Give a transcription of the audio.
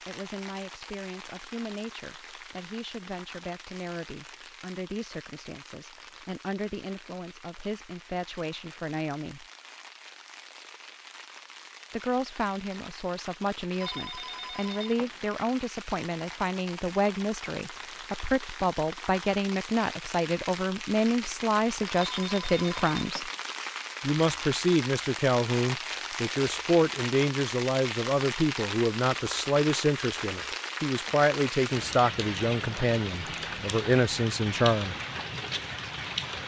It was in my experience of human nature that he should venture back to Merrowby under these circumstances and under the influence of his infatuation for Naomi. The girls found him a source of much amusement, and relieved their own disappointment at finding the Wegg mystery a pricked bubble by getting McNutt excited over many sly suggestions of hidden crimes. You must perceive, Mr. Calhoun, that your sport endangers the lives of other people who have not the slightest interest in it. He was quietly taking stock of his young companion, of her innocence and charm.